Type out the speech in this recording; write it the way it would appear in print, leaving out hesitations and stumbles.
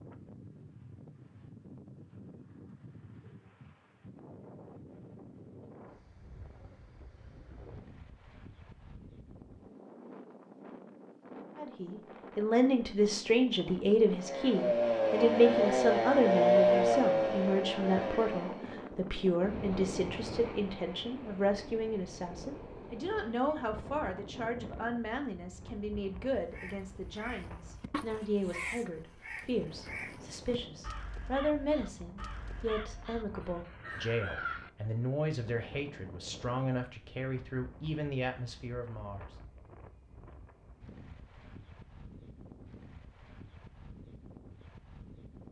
In lending to this stranger the aid of his key, and in making some other man than himself emerge from that portal, the pure and disinterested intention of rescuing an assassin? I do not know how far the charge of unmanliness can be made good against the giants. Thénardier was haggard, fierce, suspicious, rather menacing, yet amicable. Jail, and the noise of their hatred was strong enough to carry through even the atmosphere of Mars.